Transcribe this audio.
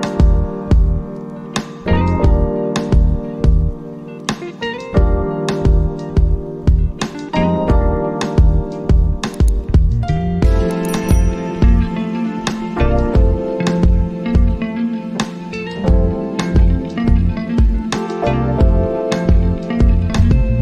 (no speech)